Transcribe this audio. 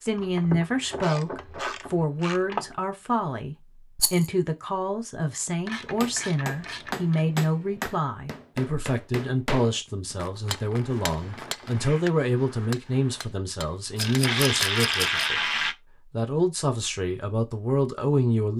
Simeon never spoke, for words are folly, and to the calls of saint or sinner he made no reply. They perfected and polished themselves as they went along, until they were able to make names for themselves in universal literature. That old sophistry about the world owing you a